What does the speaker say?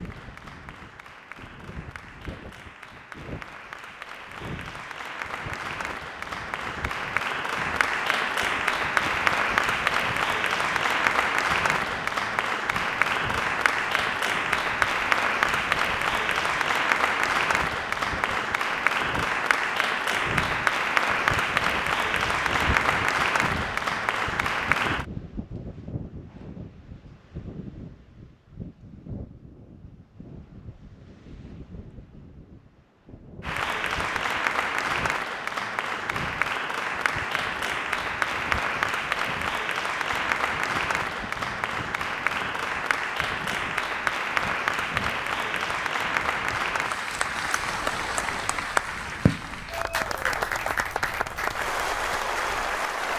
(no speech)